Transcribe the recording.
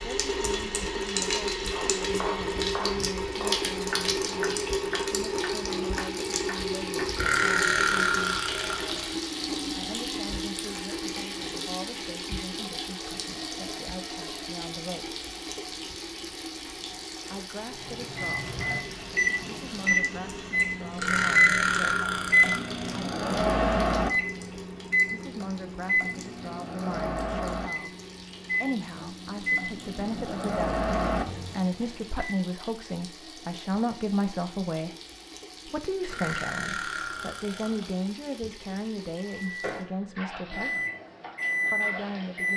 I grasped at a straw. Mrs. Munger grasped at a straw for Mrs. Munger grasped at a straw for mine to show how. Anyhow, I shall take the benefit of the doubt, and as Mr. Putney was hoaxing, I shall not give myself away. What do you think, Ellen? That there's any danger of his carrying the day against Mr. Peck? What I done in the beginning.